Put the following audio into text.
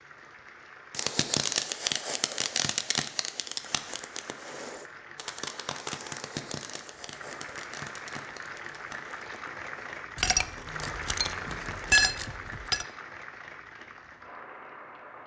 (no speech)